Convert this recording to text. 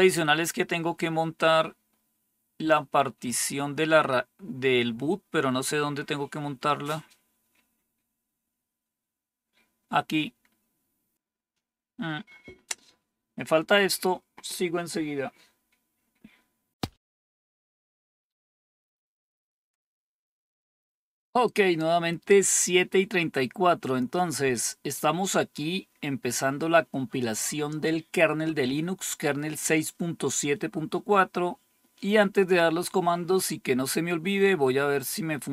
Adicional es que tengo que montar la partición de del boot, pero no sé dónde tengo que montarla. Aquí. Me falta esto, sigo enseguida. Ok, nuevamente 7:34. Entonces, estamos aquí empezando la compilación del kernel de Linux, kernel 6.7.4. Y antes de dar los comandos y que no se me olvide, voy a ver si me funciona.